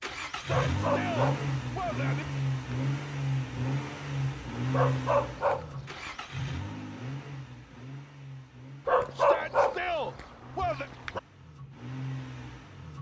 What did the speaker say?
Stand still! Well,